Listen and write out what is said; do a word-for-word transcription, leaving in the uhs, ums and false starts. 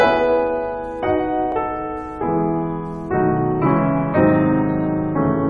(no speech)